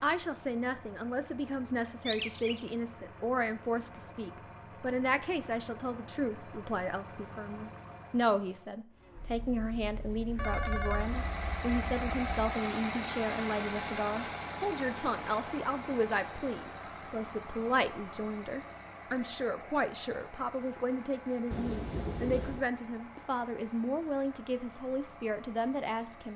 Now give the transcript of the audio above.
I shall say nothing unless it becomes necessary to save the innocent, or I am forced to speak. But in that case, I shall tell the truth, replied Elsie firmly. No, he said, taking her hand and leading her out to the veranda, where he settled himself in an easy chair and lighted a cigar. Hold your tongue, Elsie, I'll do as I please, was the polite rejoinder. I'm sure, quite sure, Papa was going to take me on his knee, and they prevented him. The Father is more willing to give his Holy Spirit to them that ask him